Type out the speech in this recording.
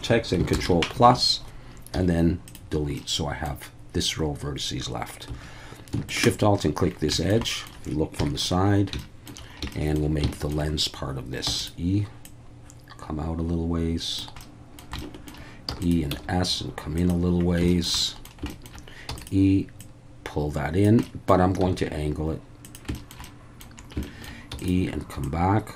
text and Control plus, and then delete. So I have this row of vertices left. Shift Alt and click this edge. Look from the side, and we'll make the lens part of this. E, come out a little ways. E and S, and come in a little ways. E, pull that in, but I'm going to angle it. E and come back.